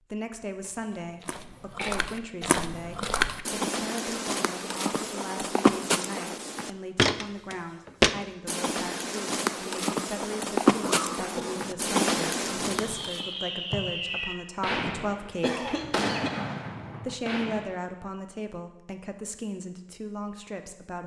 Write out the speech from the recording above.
The next day was Sunday, a cold, wintry Sunday, but the snow had been falling all for the last few days and nights, and lay deep on the ground, hiding the low thatched roof, and making feathery footprints about the leafless branches, until Lisford looked like a village upon the top of a 12th cake. The chamois leather out upon the table, and cut the skeins into 2 long strips about